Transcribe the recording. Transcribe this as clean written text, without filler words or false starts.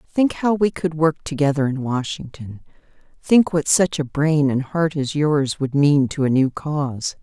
Think how we could work together in Washington. Think what such a brain and heart as yours would mean to a new cause.